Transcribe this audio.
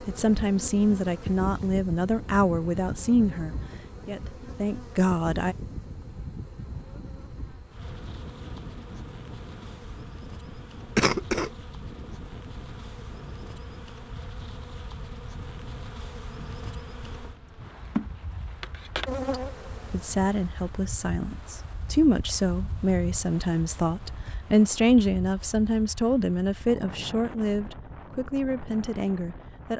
It sometimes seems that I cannot live another hour without seeing her, yet, thank God, It sat in helpless silence. Too much so, Mary sometimes thought, and strangely enough sometimes told him in a fit of short-lived, quickly repented anger that